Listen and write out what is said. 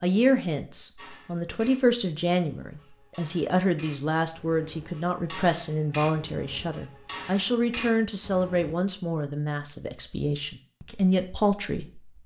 A year hence, on the 21st of January, as he uttered these last words he could not repress an involuntary shudder, I shall return to celebrate once more the Mass of Expiation. And yet paltry,